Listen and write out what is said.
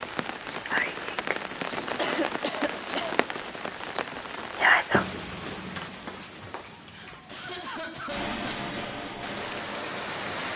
(no speech)